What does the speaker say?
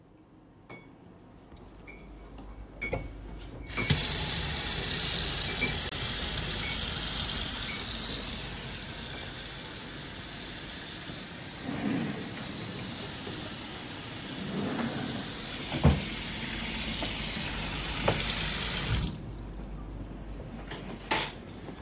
(no speech)